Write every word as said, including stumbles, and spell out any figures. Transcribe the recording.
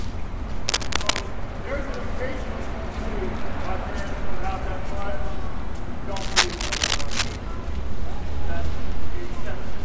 (no speech)